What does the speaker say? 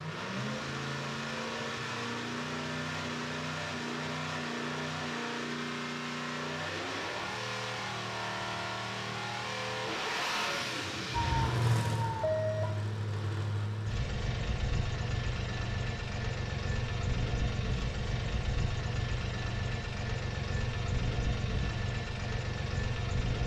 (no speech)